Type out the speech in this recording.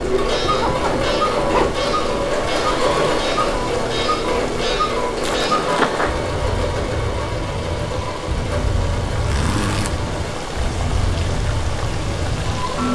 (no speech)